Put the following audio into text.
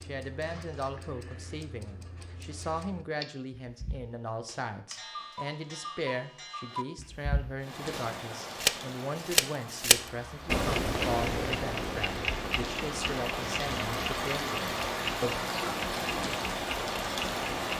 She had abandoned all hope of saving him. She saw him gradually hemmed in on all sides, and in despair, she gazed around her into the darkness and wondered whence he would presently come to fall in the background, which his reluctant sentiment prepared for him.